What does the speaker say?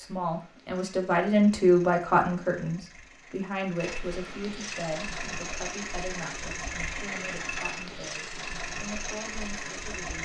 small, and was divided in two by cotton curtains, behind which was a huge bed with a puffy-headed mattress and a pyramid of cotton pillows. In the floor